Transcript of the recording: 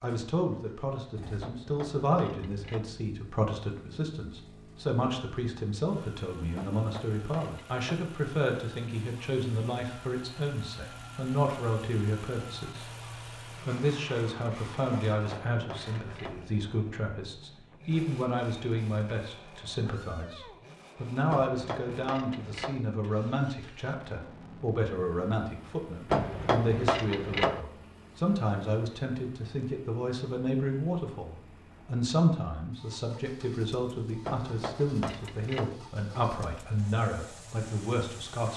I was told that Protestantism still survived in this head seat of Protestant resistance. So much the priest himself had told me in the monastery parlour. I should have preferred to think he had chosen the life for its own sake, and not for ulterior purposes. And this shows how profoundly I was out of sympathy with these good Trappists, even when I was doing my best to sympathise. But now I was to go down to the scene of a romantic chapter, or better, a romantic footnote, in the history of the world. Sometimes I was tempted to think it the voice of a neighbouring waterfall, and sometimes the subjective result of the utter stillness of the hill, and upright and narrow, like the worst of Scots